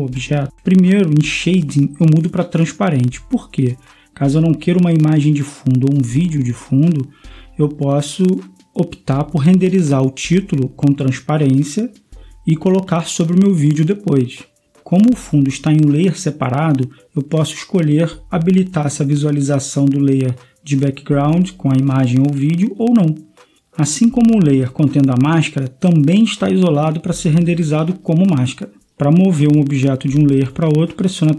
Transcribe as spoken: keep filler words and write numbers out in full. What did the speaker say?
objeto. Primeiro, em Shading, eu mudo para transparente. Por quê? Caso eu não queira uma imagem de fundo ou um vídeo de fundo, eu posso optar por renderizar o título com transparência e colocar sobre o meu vídeo depois. Como o fundo está em um layer separado, eu posso escolher habilitar essa visualização do layer de background com a imagem ou vídeo ou não. Assim como o layer contendo a máscara também está isolado para ser renderizado como máscara. Para mover um objeto de um layer para outro, pressiona